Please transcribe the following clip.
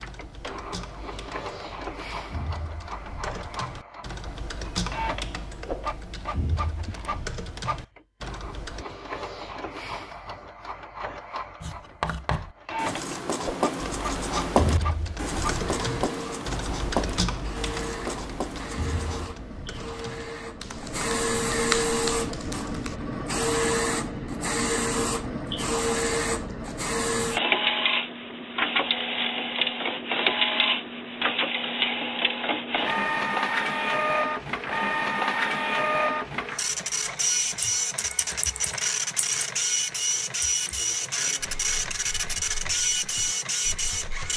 (no speech)